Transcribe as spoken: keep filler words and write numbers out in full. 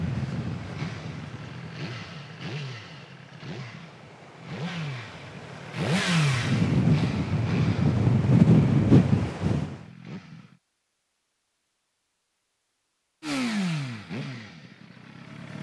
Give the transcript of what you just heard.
(no speech)